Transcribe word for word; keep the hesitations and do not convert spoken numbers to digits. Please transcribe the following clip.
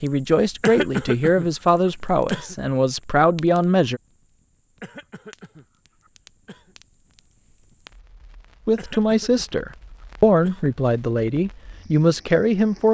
He rejoiced greatly to hear of his father's prowess, and was proud beyond measure. "With to my sister." "Born," replied the lady, "you must carry him forth